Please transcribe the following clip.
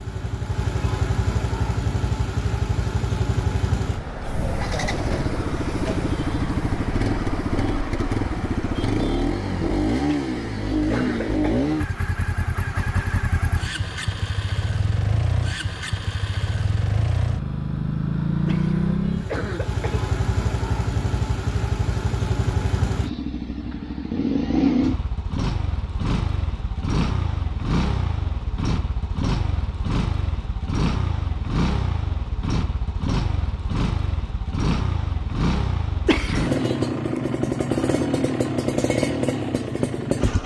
(no speech)